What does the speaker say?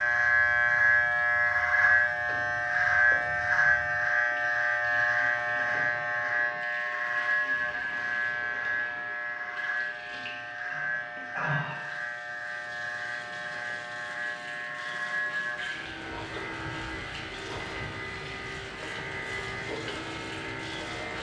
(no speech)